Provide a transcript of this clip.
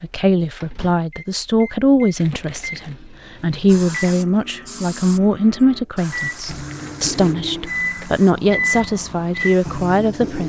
The Caliph replied that the stork had always interested him, and he would very much like a more intimate acquaintance. Astonished, but not yet satisfied, he required of the prince